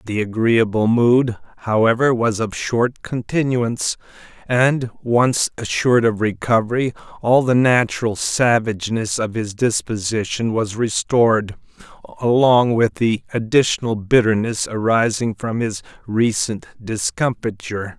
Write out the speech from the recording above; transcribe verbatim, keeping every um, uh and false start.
The agreeable mood, however, was of short continuance, and, once assured of recovery, all the natural savageness of his disposition was restored, along with the additional bitterness arising from his recent discomfiture.